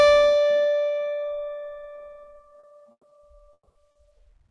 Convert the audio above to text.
(no speech)